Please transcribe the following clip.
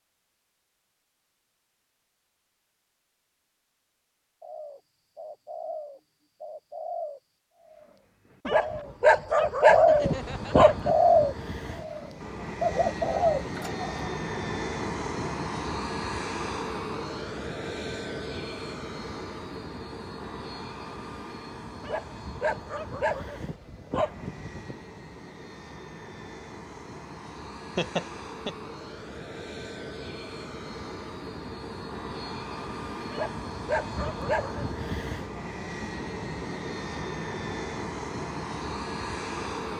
(no speech)